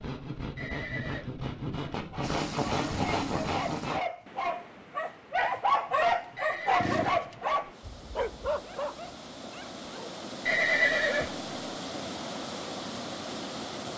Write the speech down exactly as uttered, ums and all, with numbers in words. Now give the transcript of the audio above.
(no speech)